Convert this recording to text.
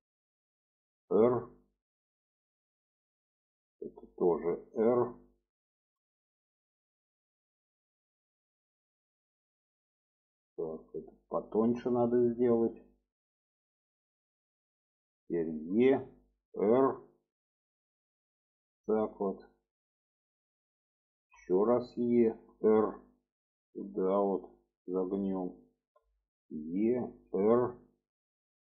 R. Это тоже R. Так, это потоньше надо сделать. Теперь E, R. Так вот. Еще раз E, R. Сюда вот загнем. E, R.